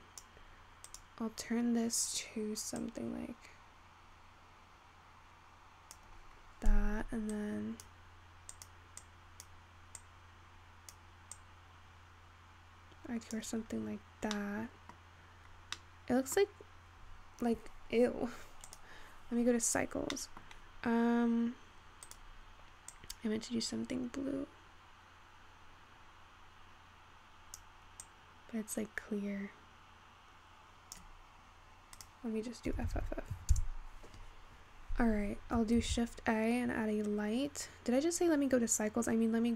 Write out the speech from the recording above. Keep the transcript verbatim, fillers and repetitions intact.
I'll turn this to something like that, and then like or something like that. It looks like like ew. Let me go to cycles. Um I meant to do something blue, but it's like clear. Let me just do F F F. All right, I'll do Shift A and add a light. Did I just say let me go to cycles? I mean, let me